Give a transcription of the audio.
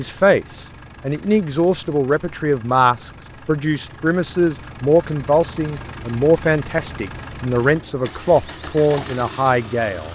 his face. An inexhaustible repertory of masks produced grimaces more convulsing and more fantastic than the rents of a cloth torn in a high gale.